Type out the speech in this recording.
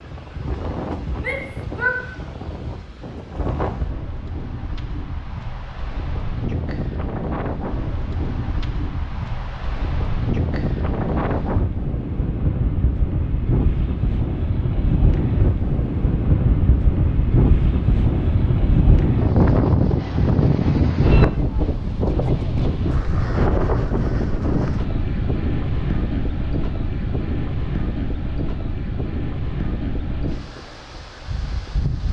(no speech)